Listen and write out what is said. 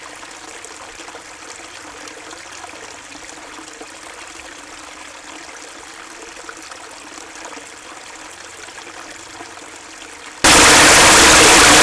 (no speech)